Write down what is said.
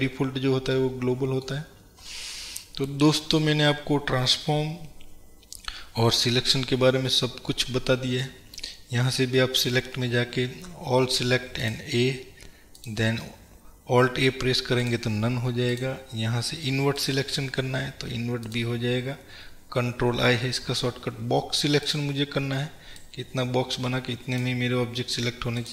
Default जो होता है वो ग्लोबल होता है। तो दोस्तों मैंने आपको ट्रांसफॉर्म और सिलेक्शन के बारे में सब कुछ बता दिया है। यहाँ से भी आप सिलेक्ट में जाके all select and A, then alt A press करेंगे तो नन हो जाएगा। यहाँ से इन्वर्ट सिलेक्शन करना है तो इन्वर्ट भी हो जाएगा। कंट्रोल आई है इसका शॉर्टकट। बॉक्स सिलेक्शन मुझे करना है कि इतना बॉक्स बना के इतने में मेरे ऑब्जेक्ट सिलेक्ट होने चाहिए।